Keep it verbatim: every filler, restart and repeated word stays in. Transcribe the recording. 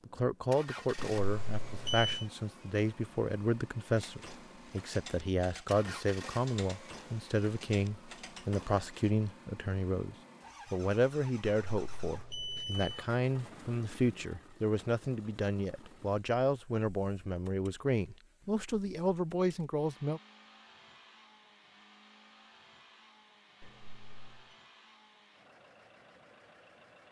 The clerk called the court to order after the fashion since the days before Edward the Confessor, except that he asked God to save a commonwealth instead of a king, and the prosecuting attorney rose. But whatever he dared hope for, in that kind from the future, there was nothing to be done yet, while Giles Winterbourne's memory was green. Most of the elder boys and girls milk.